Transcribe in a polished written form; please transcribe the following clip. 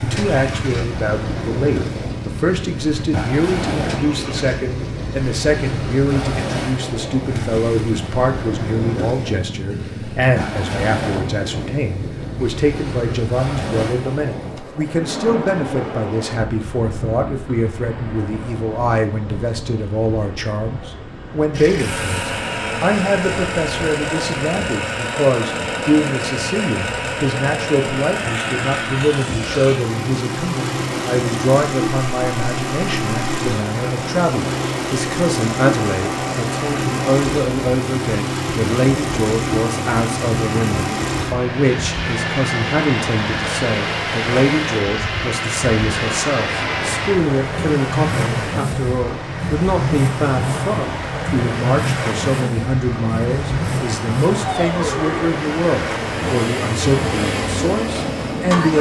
Two acts were undoubtedly related. The first existed merely to introduce the second, and the second merely to introduce the stupid fellow whose part was nearly all gesture, and, as I afterwards ascertained, was taken by Giovanni's brother Domenico. We can still benefit by this happy forethought if we are threatened with the evil eye when divested of all our charms. When bathing, I had the professor at a disadvantage because, being a Sicilian, his natural politeness did not permit him to show that in his opinion I was drawing upon my imagination after the manner of travelers. His cousin Adelaide had told him over and over again that Lady George was as other women, by which his cousin had intended to say that Lady George was the same as herself. Schooling at Killancodlem, after all, would not be bad fun. To have marched for so many 100 miles is the most famous river in the world, for the uncertainty of its source and the